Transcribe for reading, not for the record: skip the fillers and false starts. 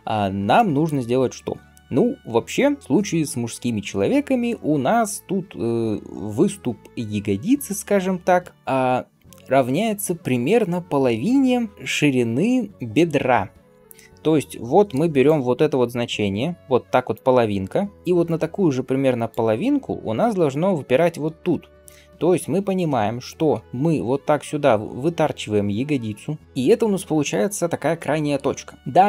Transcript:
нам нужно сделать что? Ну, вообще, в случае с мужскими человеками у нас тут выступ ягодицы, скажем так, равняется примерно половине ширины бедра. То есть вот мы берем вот это вот значение, вот так вот половинка, и вот на такую же примерно половинку у нас должно выпирать вот тут. То есть мы понимаем, что мы вот так сюда вытарчиваем ягодицу, и это у нас получается такая крайняя точка. Да,